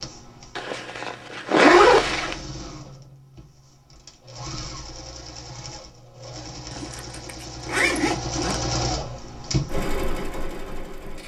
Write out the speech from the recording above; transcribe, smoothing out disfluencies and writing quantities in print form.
(no speech)